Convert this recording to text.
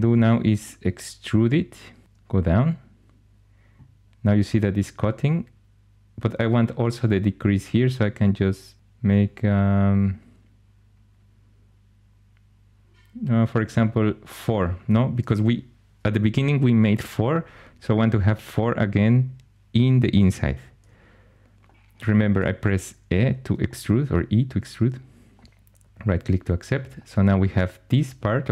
do now is extrude it, go down. Now you see that it's cutting, but I want also the decrease here, so I can just make, for example, 4, no? Because at the beginning we made 4, so I want to have 4 again in the inside. Remember, I press E to extrude, or E to extrude. Right click to accept. So now we have this part